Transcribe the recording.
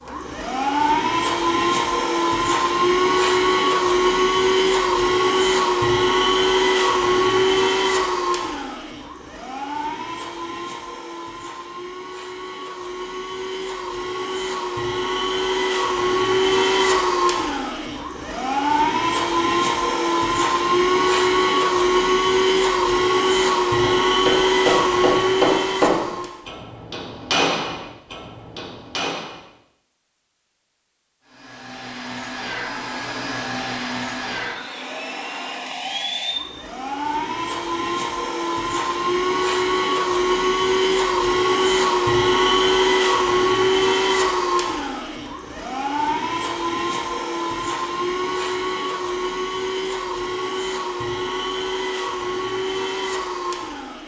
(no speech)